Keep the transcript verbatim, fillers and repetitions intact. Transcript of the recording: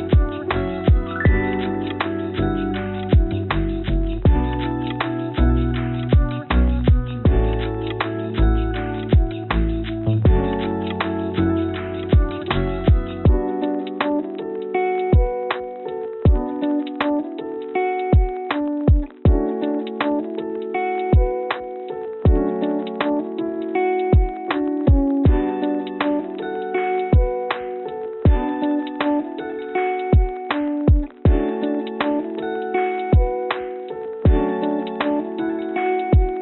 (no speech)